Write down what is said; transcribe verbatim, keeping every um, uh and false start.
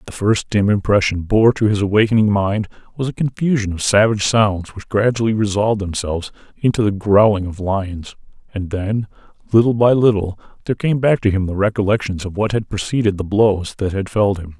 The first dim impression bore to his awakening mind was a confusion of savage sounds which gradually resolved themselves into the growling of lions. And then, little by little, there came back to him the recollections of what had preceded the blows that had felled him.